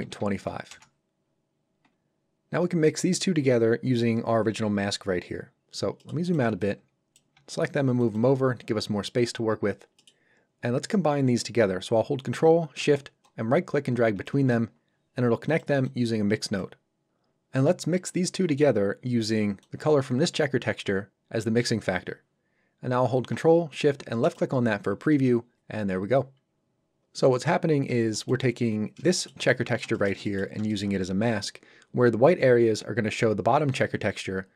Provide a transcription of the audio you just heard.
0.25. Now we can mix these two together using our original mask right here. So let me zoom out a bit, select them and move them over to give us more space to work with. And let's combine these together. So I'll hold Control, Shift, and right click and drag between them, and it'll connect them using a mix node. And let's mix these two together using the color from this checker texture as the mixing factor. And now I'll hold Control, Shift, and left click on that for a preview, and there we go. So what's happening is we're taking this checker texture right here and using it as a mask, where the white areas are going to show the bottom checker texture,